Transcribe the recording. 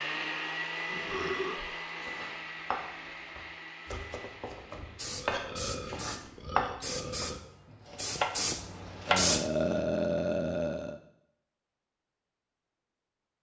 (no speech)